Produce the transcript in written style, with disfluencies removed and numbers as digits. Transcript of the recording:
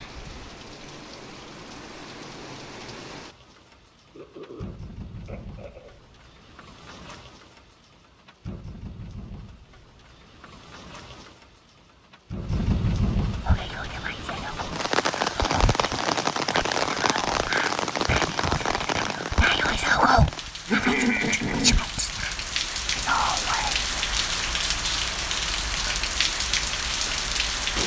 (no speech)